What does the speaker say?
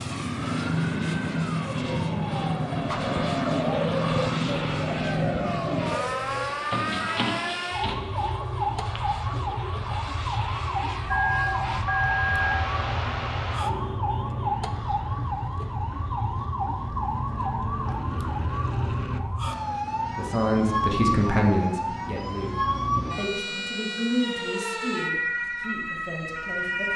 Signs that his companions yet live. They wished to be glued to his stool. He preferred to play for the